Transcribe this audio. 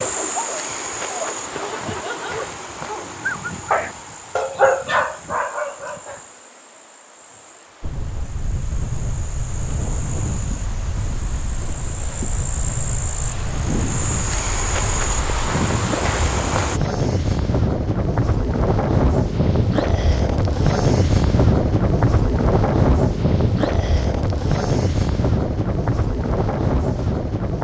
(no speech)